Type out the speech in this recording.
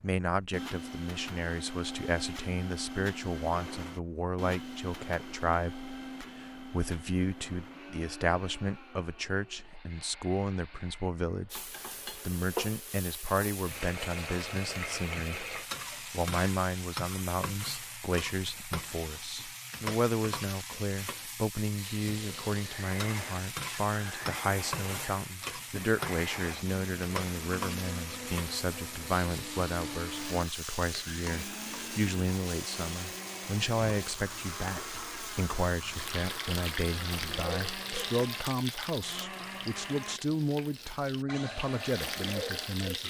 Main object of the missionaries was to ascertain the spiritual wants of the warlike Chilkat tribe, with a view to the establishment of a church and school in their principal village. The merchant and his party were bent on business and scenery, while my mind was on the mountains, glaciers, and forests. The weather was now clear, opening views according to my own heart far into the high snowy fountains. The Dirt Glacier is noted among the rivermen as being subject to violent flood outbursts once or twice a year, usually in the late summer. "When shall I expect you back?" inquired Chilkat when I bade him goodbye. Strode Tom's house, which looked still more retiring and apologetic beneath its immense